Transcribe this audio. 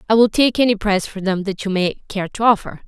I will take any price for them that you may care to offer.